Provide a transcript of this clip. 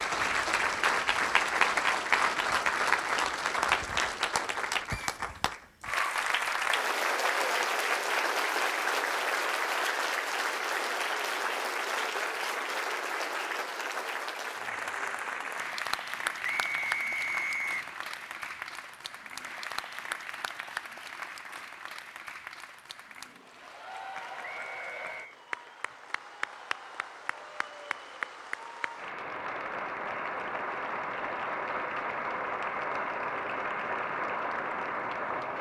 (no speech)